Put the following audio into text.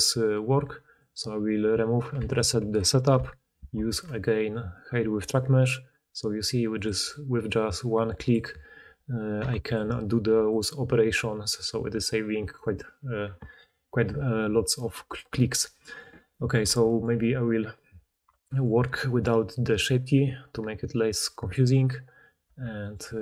work. So I will remove and reset the setup, use again hide with track mesh. So you see with just one click I can do those operations, so it is saving quite lots of clicks. Okay, so maybe I will work without the shape key to make it less confusing, and